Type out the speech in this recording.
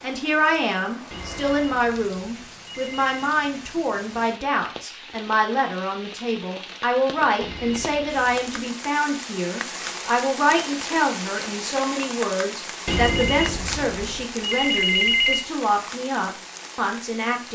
And here I am, still in my room, with my mind torn by doubts, and my letter on the table. I will write, and say that I am to be found here. I will write and tell her, in so many words, that the best service she can render me is to lock me up. 6 months in acting.